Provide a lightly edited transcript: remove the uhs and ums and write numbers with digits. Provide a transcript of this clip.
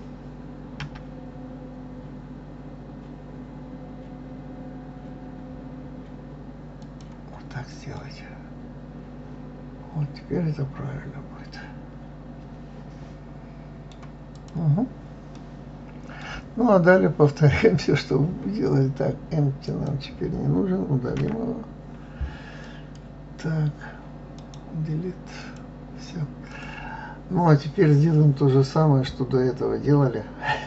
Вот так сделать. Вот теперь это правильно будет. Угу. Ну а далее повторяем все, что мы делали. Так, empty нам теперь не нужен, удалим его. Так, delete, все. Ну а теперь сделаем то же самое, что до этого делали.